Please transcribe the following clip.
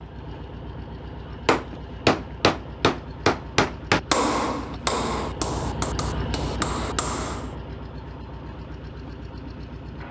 (no speech)